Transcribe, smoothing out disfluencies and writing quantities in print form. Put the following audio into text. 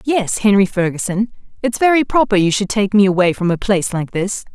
Yes, Henry Ferguson. It's very proper you should take me away from a place like this.